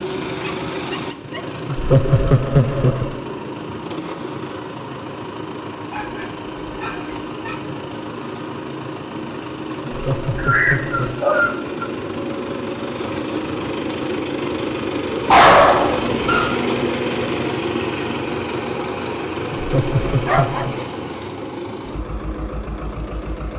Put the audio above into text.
(no speech)